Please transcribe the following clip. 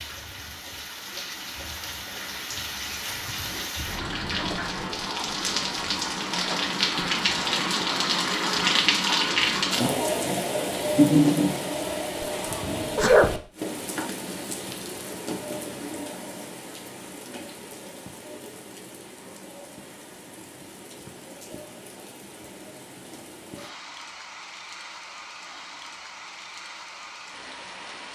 (no speech)